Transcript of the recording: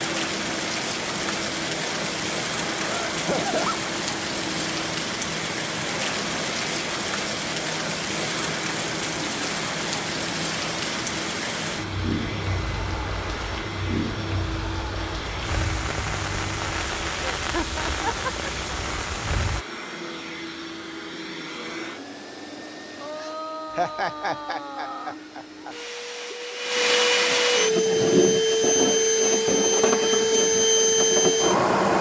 Oh.